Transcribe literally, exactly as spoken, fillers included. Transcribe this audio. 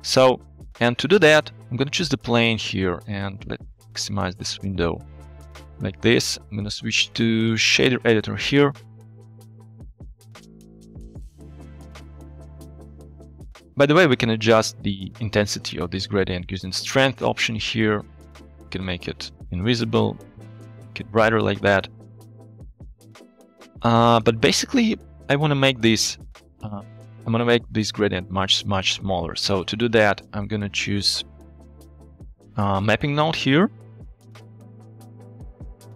So, and to do that, I'm going to choose the plane here and let's maximize this window like this. I'm going to switch to shader editor here. By the way, we can adjust the intensity of this gradient using strength option here. We can make it invisible, make it brighter like that. Uh, but basically, I want to make this, uh, I'm going to make this gradient much, much smaller. So to do that, I'm going to choose uh, mapping node here.